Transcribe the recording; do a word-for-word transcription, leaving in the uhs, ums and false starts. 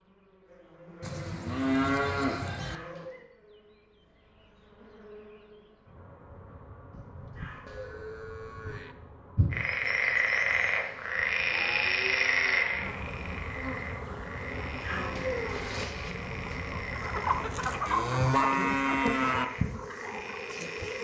(no speech)